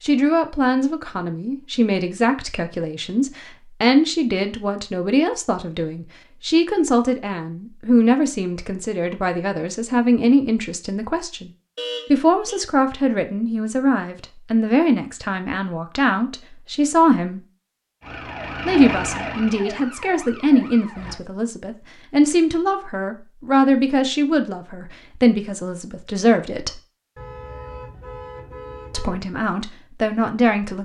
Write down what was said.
She drew up plans of economy, she made exact calculations, and she did what nobody else thought of doing. She consulted Anne, who never seemed considered by the others as having any interest in the question. Before Mrs. Croft had written, he was arrived, and the very next time Anne walked out, she saw him. Lady Russell, indeed, had scarcely any influence with Elizabeth, and seemed to love her, rather because she would love her, than because Elizabeth deserved it. To point him out, though not daring to look